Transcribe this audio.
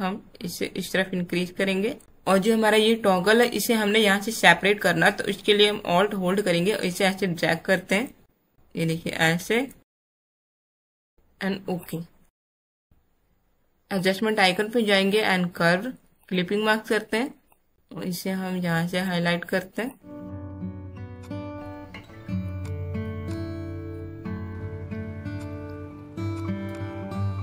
हम इसे इस तरफ इंक्रीज करेंगे। और जो हमारा ये टॉगल है इसे हमने यहाँ से सेपरेट करना, तो इसके लिए हम ऑल्ट होल्ड करेंगे और इसे ऐसे ड्रैग करते हैं, ये देखिए ऐसे, एंड ओके। एडजस्टमेंट आइकन पे जाएंगे एंड कर्व क्लिपिंग मार्क करते हैं और इसे हम यहाँ से हाईलाइट करते हैं।